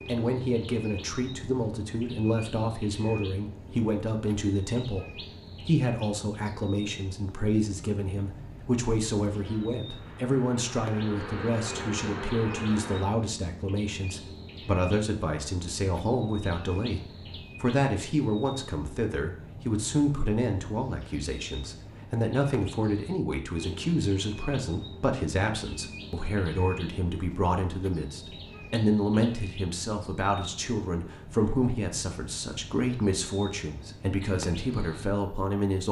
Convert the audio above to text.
And when he had given a treat to the multitude and left off his motoring, he went up into the temple. He had also acclamations and praises given him, which way soever he went, everyone striving with the rest who should appear to use the loudest acclamations. But others advised him to sail home without delay, for that if he were once come thither, he would soon put an end to all accusations, and that nothing afforded any weight to his accusers at present but his absence. So Herod ordered him to be brought into the midst, and then lamented himself about his children, from whom he had suffered such great misfortunes, and because Antipater fell upon him in his